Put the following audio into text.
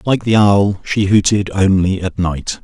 Like the owl, she hooted only at night.